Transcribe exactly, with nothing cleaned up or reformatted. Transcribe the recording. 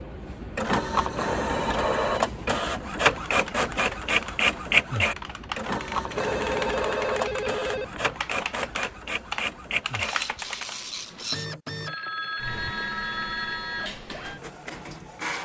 (no speech)